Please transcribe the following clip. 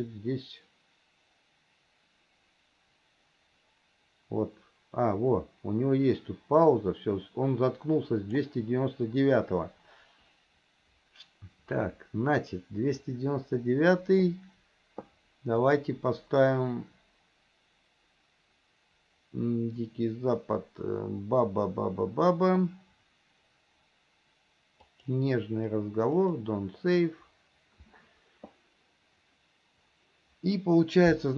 здесь вот, вот, у него есть тут пауза, все, он заткнулся с 299-го. Так, значит, 299-й, давайте поставим Дикий Запад, баба, нежный разговор, don't save. И получается,